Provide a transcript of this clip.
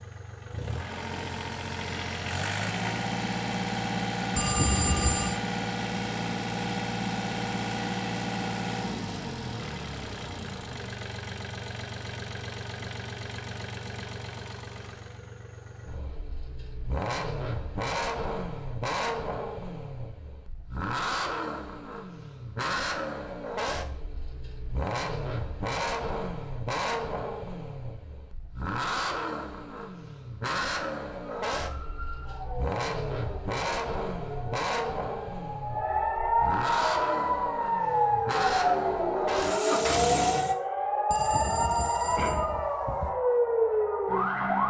(no speech)